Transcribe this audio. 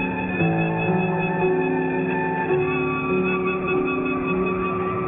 (no speech)